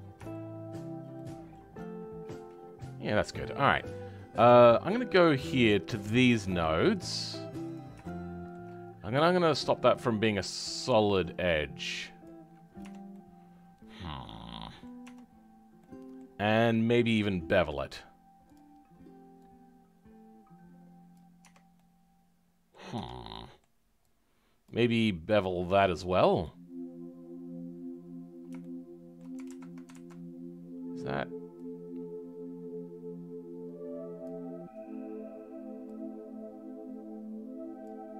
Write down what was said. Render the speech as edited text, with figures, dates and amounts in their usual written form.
Yeah, that's good. All right. I'm going to go here to these nodes. I'm going to stop that from being a solid edge. And maybe even bevel it. Maybe bevel that as well. Is that...